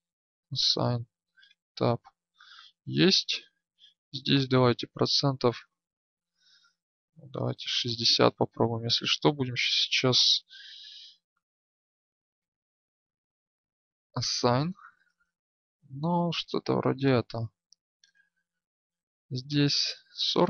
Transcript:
Assign Tab есть. Здесь давайте процентов. Давайте 60 попробуем. Если что, будем сейчас Assign. Ну, что-то вроде этого. Здесь 40.